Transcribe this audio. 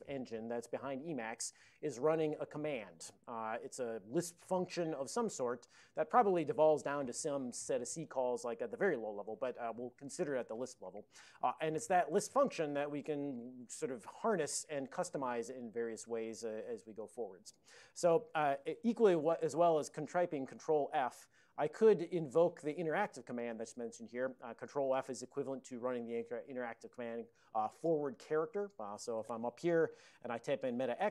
engine that's behind Emacs is running a command. It's a Lisp function of some sort that probably devolves down to some set of C calls like at the very low level, but we'll consider it at the Lisp level. And it's that Lisp function that we can sort of harness and customize in various ways as we go forwards. So equally as well as contriving Control F, I could invoke the interactive command that's mentioned here. Control F is equivalent to running the interactive command forward character. So if I'm up here and I type in meta